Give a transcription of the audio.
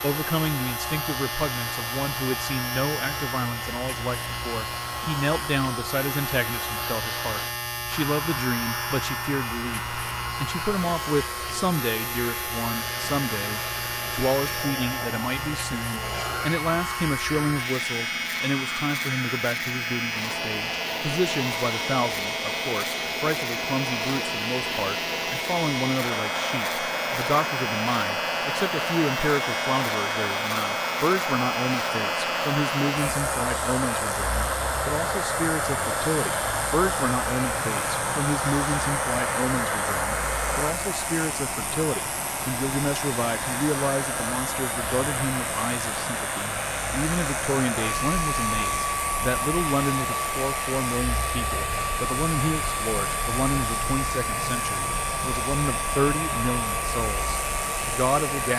Overcoming the instinctive repugnance of one who had seen no act of violence in all his life before, he knelt down beside his antagonist and felt his heart. She loved the dream, but she feared the leap, and she put him off with, "Someday, dearest one, someday," to all his pleading that it might be soon, and at last came a shrilling of whistles, and it was time for him to go back to his duties on the stage. Physicians by the thousand, of course, frightfully clumsy brutes for the most part, and following one another like sheep, the doctors of the mind, except a few empirical flounderers there were not. Birds were not only fates, from whose movements and flight omens were drawn, but also spirits of fertility. Birds were not only fates, from whose movements and flight omens were drawn, but also spirits of fertility, whom Gilgamesh revived to realize that the monsters regarded him with eyes of sympathy. And even in Victorian days, London was a maze. That little London with its 4 million people, but the London he explored, the London of the 22nd century, was a London of 30 million souls. The god of legality